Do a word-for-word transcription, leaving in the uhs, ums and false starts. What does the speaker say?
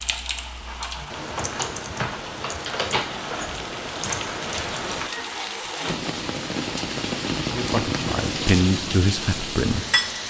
He butterflied pinned to his hat brim.